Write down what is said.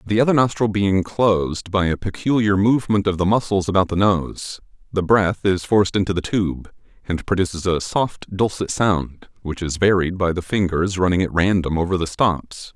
the other nostril being closed by a peculiar movement of the muscles about the nose. The breath is forced into the tube, and produces a soft, dulcet sound, which is varied by the fingers running at random over the stops.